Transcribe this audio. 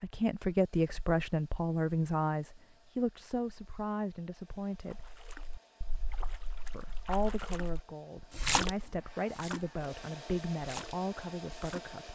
I can't forget the expression in Paul Irving's eyes. He looked so surprised and disappointed. All the color of gold, and I stepped right out of the boat on a big meadow, all covered with buttercups,